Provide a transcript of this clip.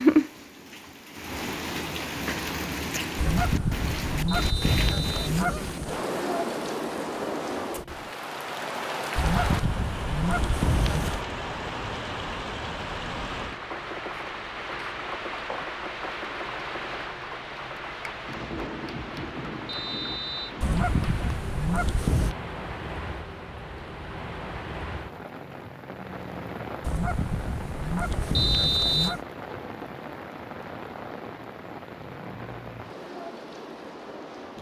(no speech)